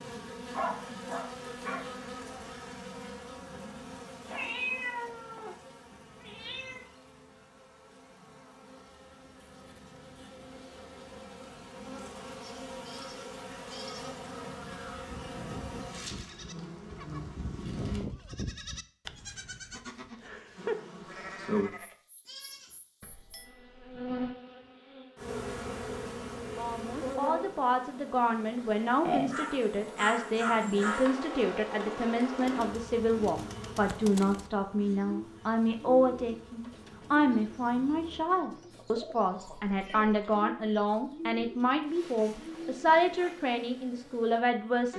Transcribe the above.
Almost all the parts of the government were now instituted as they had been constituted at the commencement of the Civil War. But do not stop me now. I may overtake him. I may find my child. Was paused and had undergone a long, and it might be hoped, a salutary training in the school of adversity.